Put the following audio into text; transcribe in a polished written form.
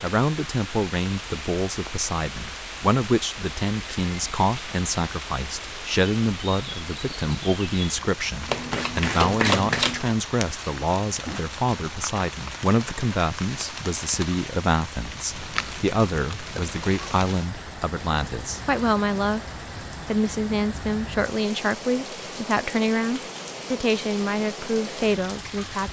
Around the temple reigned the bulls of Poseidon, one of which the 10 kings caught and sacrificed, shedding the blood of the victim over the inscription, and vowing not to transgress the laws of their father Poseidon. One of the combatants was the city of Athens. The other was the great island of Atlantis. "Quite well, my love," said Mrs. Anscombe, shortly and sharply, without turning round. Hesitation might have proved fatal to Miss Pat's